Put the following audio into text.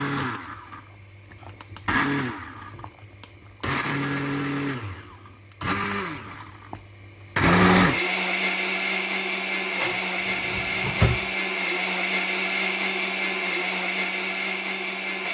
(no speech)